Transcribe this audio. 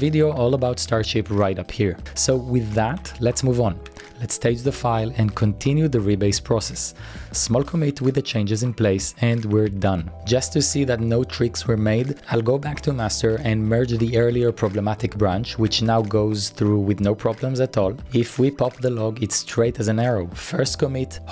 video all about Starship right up here. So with that, let's move on. Let's stage the file and continue the rebase process. Small commit with the changes in place and we're done. Just to see that no tricks were made, I'll go back to master and merge the earlier problematic branch, which now goes through with no problems at all. If we pop the log, it's straight as an arrow. First commit,